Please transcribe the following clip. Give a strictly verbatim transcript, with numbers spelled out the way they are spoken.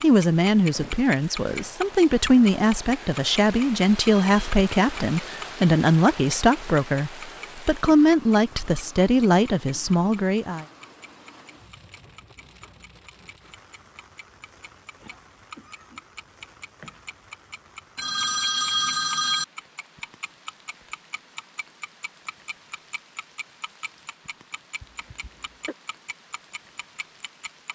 He was a man whose appearance was something between the aspect of a shabby, genteel half-pay captain and an unlucky stockbroker, but Clement liked the steady light of his small grey eye.